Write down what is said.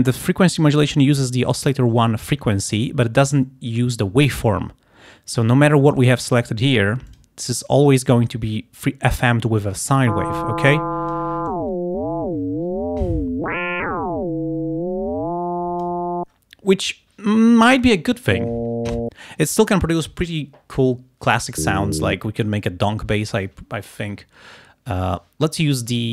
The frequency modulation uses the oscillator 1 frequency, but it doesn't use the waveform. So no matter what we have selected here, this is always going to be FM'd with a sine wave, okay? Which might be a good thing. It still can produce pretty cool classic sounds, like we could make a donk bass, I think. Let's use the